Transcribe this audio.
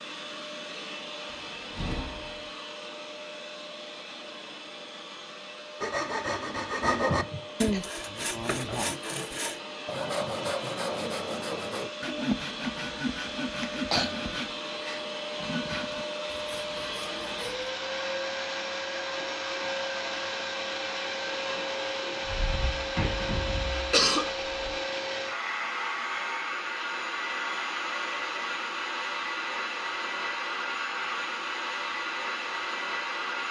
(no speech)